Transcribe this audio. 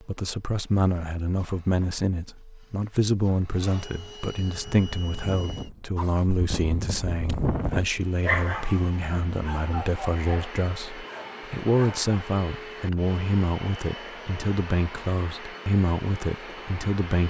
but the suppressed manner had enough of menace in it, not visible and presented, but indistinct and withheld, to alarm Lucy into saying, as she laid her appealing hand on Madame Defarge's dress, "It wore itself out, and wore him out with it, until the bank closed.